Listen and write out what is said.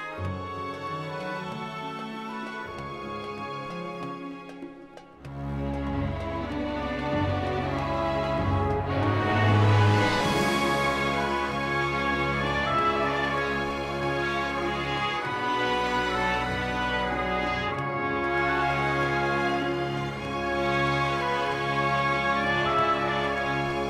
(no speech)